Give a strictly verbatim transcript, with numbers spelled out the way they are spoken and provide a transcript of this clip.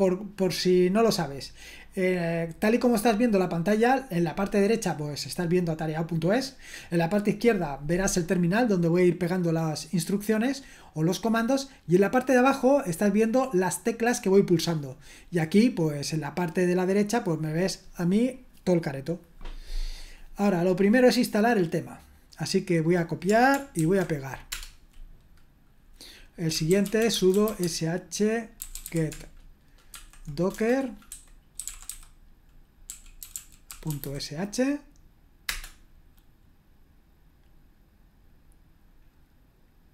por, por si no lo sabes. Eh, tal y como estás viendo la pantalla, en la parte derecha pues estás viendo atareado punto es, en la parte izquierda verás el terminal donde voy a ir pegando las instrucciones o los comandos, y en la parte de abajo estás viendo las teclas que voy pulsando, y aquí pues en la parte de la derecha pues me ves a mí todo el careto. Ahora lo primero es instalar el tema, así que voy a copiar y voy a pegar. El siguiente es sudo sh get docker punto sh